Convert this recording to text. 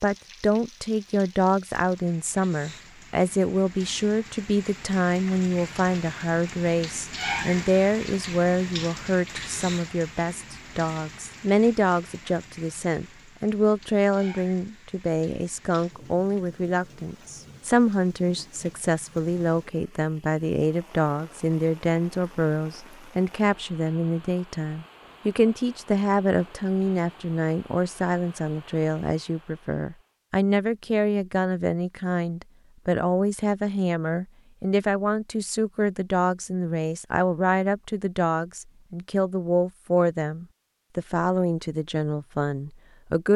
But don't take your dogs out in summer, as it will be sure to be the time when you will find a hard race, and there is where you will hurt some of your best dogs. Many dogs object to the scent, and will trail and bring to bay a skunk only with reluctance. Some hunters successfully locate them by the aid of dogs in their dens or burrows and capture them in the daytime. You can teach the habit of tonguing after night or silence on the trail as you prefer. I never carry a gun of any kind, but always have a hammer, and if I want to succor the dogs in the race, I will ride up to the dogs and kill the wolf for them. The following to the general fund. A good